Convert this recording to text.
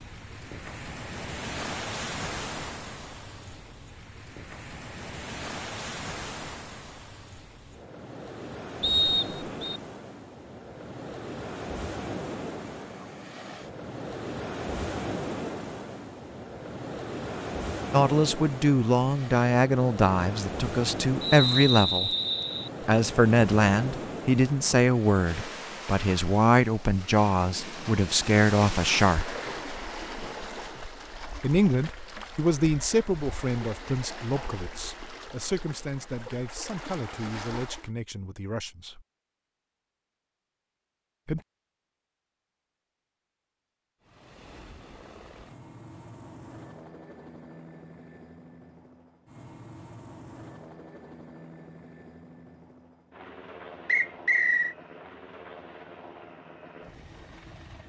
Nautilus would do long diagonal dives that took us to every level. As for Ned Land, he didn't say a word, but his wide-open jaws would have scared off a shark. In England, he was the inseparable friend of Prince Lobkowitz, a circumstance that gave some color to his alleged connection with the Russians.